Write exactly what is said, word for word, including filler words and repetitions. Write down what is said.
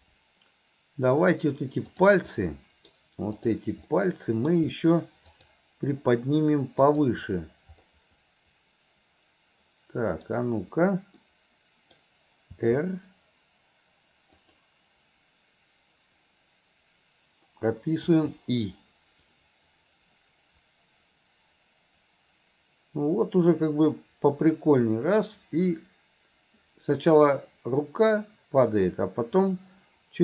Давайте вот эти пальцы, вот эти пальцы мы еще приподнимем повыше. Так, а ну-ка. R. Прописываем I. Ну вот уже как бы поприкольнее. Раз. И сначала рука падает, а потом